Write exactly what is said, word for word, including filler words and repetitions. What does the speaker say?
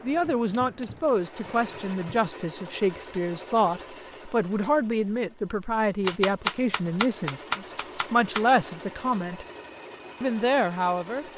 The other was not disposed to question the justice of Shakespeare's thought, but would hardly admit the propriety of the application in this instance, much less of the comment. Even there, however,